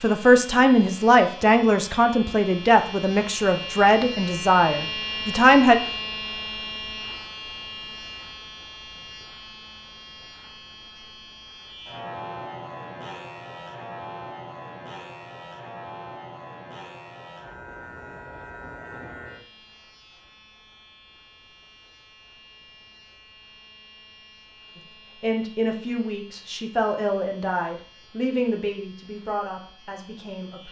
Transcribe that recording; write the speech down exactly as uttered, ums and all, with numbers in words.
For the first time in his life, Danglars contemplated death with a mixture of dread and desire. The time had... and in a few weeks she fell ill and died, leaving the baby to be brought up as became a